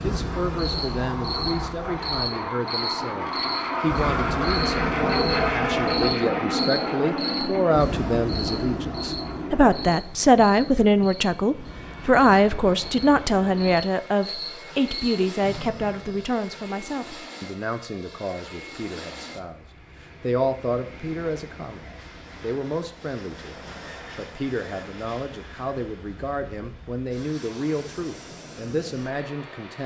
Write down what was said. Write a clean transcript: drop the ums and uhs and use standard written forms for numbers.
His fervors for them increased every time he heard them say. He wanted to meet some of them, and passionately yet respectfully pour out to them his allegiance. "About that," said I, with an inward chuckle, for I, of course, did not tell Henrietta of 8 beauties I had kept out of the returns for myself. Denouncing the cause which Peter had espoused. They all thought of Peter as a comrade. They were most friendly to him. But Peter had the knowledge of how they would regard him when they knew the real truth, and this imagined contempt